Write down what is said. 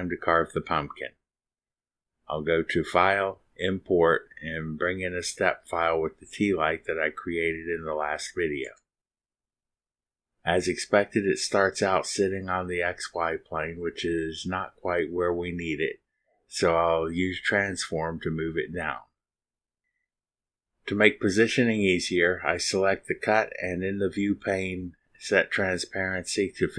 to carve the pumpkin. I'll go to File, Import, and bring in a step file with the tea light that I created in the last video. As expected, it starts out sitting on the XY plane, which is not quite where we need it, so I'll use Transform to move it down. To make positioning easier, I select the cut and in the View pane set transparency to